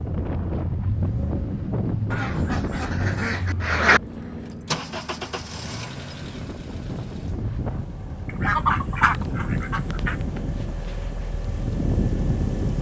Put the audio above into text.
(no speech)